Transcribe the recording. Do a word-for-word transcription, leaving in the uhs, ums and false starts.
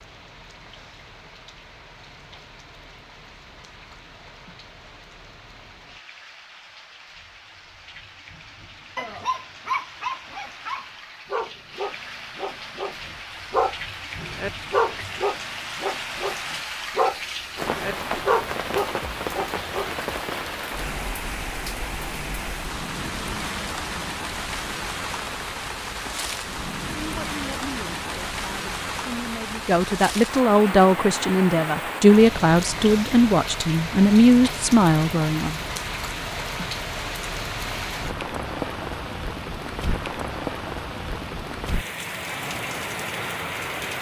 Go to that little old dull Christian endeavour. Julia Cloud stood and watched him, an amused smile growing on.